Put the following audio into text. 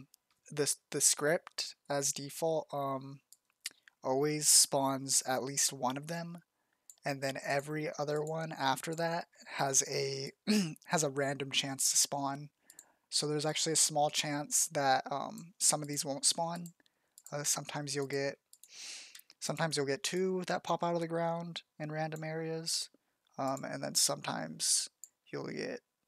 script as default always spawns at least one of them, and then every other one after that has a random chance to spawn. So there's actually a small chance that some of these won't spawn. Sometimes you'll get 2 that pop out of the ground in random areas, and then sometimes you'll get